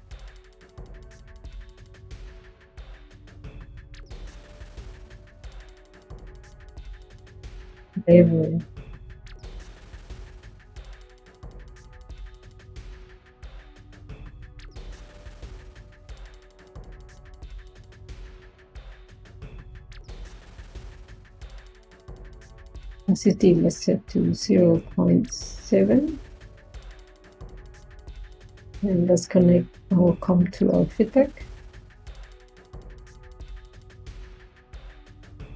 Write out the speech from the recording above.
Debole. Density was set to 0.7, and let's connect our COM to our feedback.